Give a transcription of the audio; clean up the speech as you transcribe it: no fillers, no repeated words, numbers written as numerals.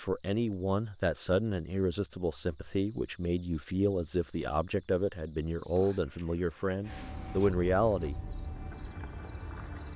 for any one that sudden and irresistible sympathy which made you feel as if the object of it had been your old and familiar friend, though in reality